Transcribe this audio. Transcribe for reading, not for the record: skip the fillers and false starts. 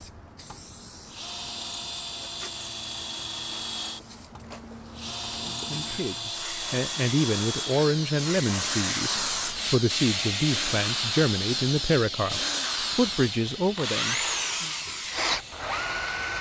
And figs, and even with orange and lemon trees, for the seeds of these plants germinate in the pericarp. Footbridges over them